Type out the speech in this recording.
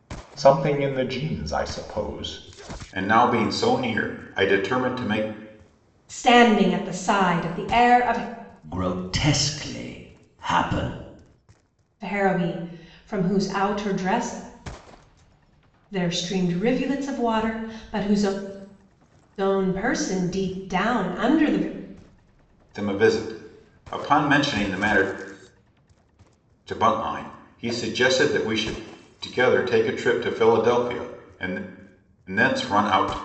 Something in the genes, I suppose. And now being so near, I determined to make... Standing at the side of the heir of... Grotesquely happen. The Harrowby, from whose outer dress there streamed rivulets of water, but whose own person deep down under them a visit. Upon mentioning the matter to Buntline, he suggested that we should together take a trip to Philadelphia and thence run out